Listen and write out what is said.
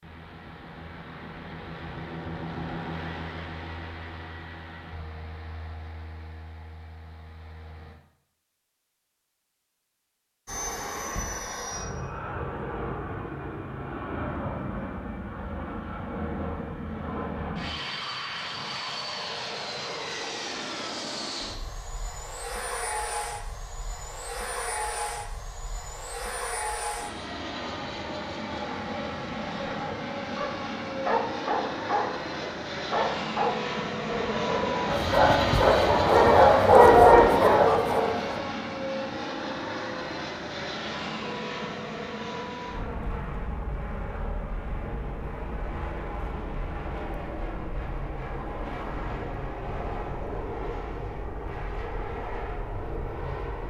(no speech)